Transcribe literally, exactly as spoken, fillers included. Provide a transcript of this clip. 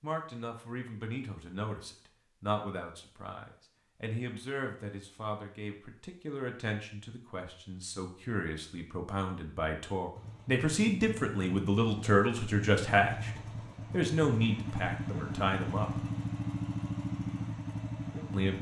marked enough for even Benito to notice it, not without surprise, and he observed that his father gave particular attention to the questions so curiously propounded by Toro. They proceed differently with the little turtles which are just hatched. There is no need to pack them or tie them up. Only a